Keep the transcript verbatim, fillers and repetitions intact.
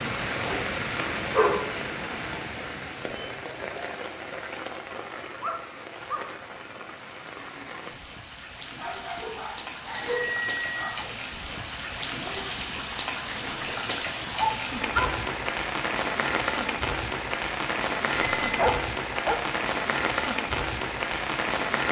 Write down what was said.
(no speech)